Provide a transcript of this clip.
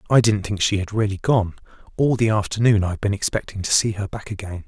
I didn't think she had really gone. All the afternoon I'd been expecting to see her back again.